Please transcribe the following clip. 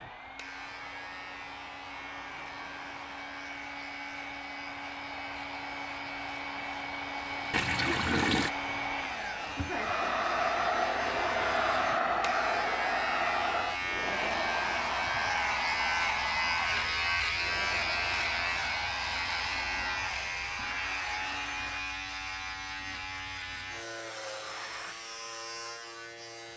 Okay.